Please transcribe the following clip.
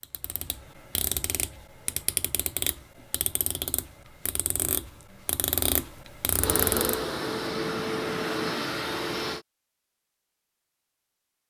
(no speech)